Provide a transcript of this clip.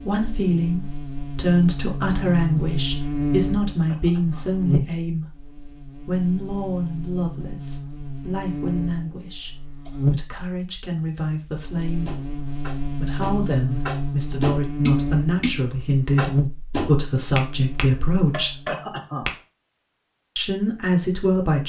One feeling, turned to utter anguish, is not my being's only aim. When lorn and loveless, life will languish, but courage can revive the flame. But how then, Mr. Dorrit not unnaturally hinted, could the subject be approached? As it were by